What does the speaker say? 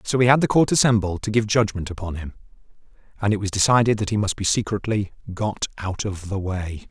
So he had the court assembled to give judgment upon him, and it was decided that he must be secretly got out of the way.